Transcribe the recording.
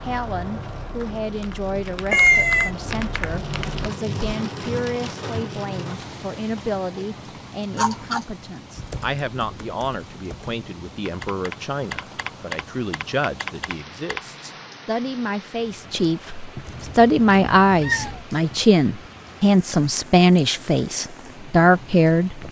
Helen, who had enjoyed a respite from censure, was again furiously blamed for inability and incompetence. "I have not the honor to be acquainted with the Emperor of China, but I truly judge that he exists." "Study my face, chief. Study my eyes, my chin. Handsome Spanish face, dark-haired,